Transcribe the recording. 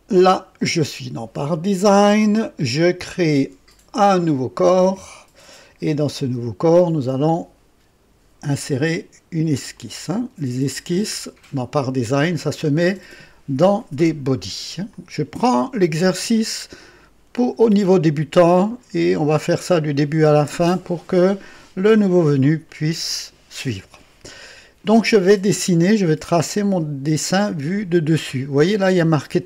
Là, je suis dans Part Design, je crée un nouveau corps et dans ce nouveau corps, nous allons insérer une esquisse. Les esquisses, dans Part Design, ça se met dans des bodies. Je prends l'exercice au niveau débutant et on va faire ça du début à la fin pour que le nouveau venu puisse suivre. Donc je vais dessiner, je vais tracer mon dessin vu de dessus. Vous voyez là, il y a marqué